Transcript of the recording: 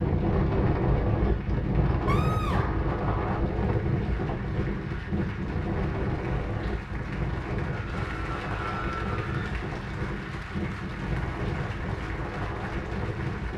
(no speech)